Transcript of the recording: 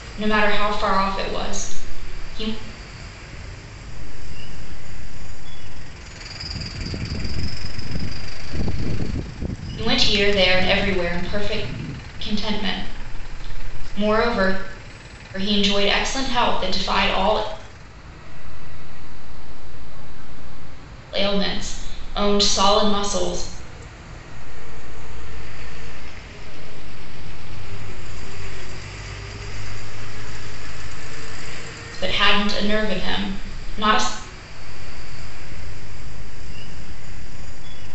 no matter how far off it was. He went here, there, and everywhere in perfect contentment. Moreover, he enjoyed excellent health that defied all ailments, owned solid muscles, but hadn't a nerve in him, not a